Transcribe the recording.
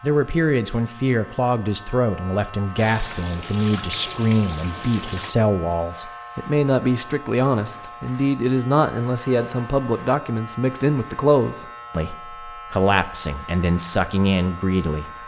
There were periods when fear clogged his throat and left him gasping with the need to scream and beat his cell walls. It may not be strictly honest. Indeed, it is not unless he had some public documents mixed in with the clothes. Collapsing and then sucking in greedily.